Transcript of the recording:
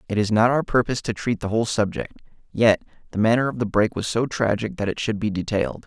It is not our purpose to treat the whole subject, yet the manner of the break was so tragic that it should be detailed.